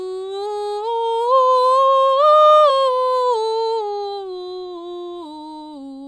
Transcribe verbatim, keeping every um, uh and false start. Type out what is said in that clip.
(no speech)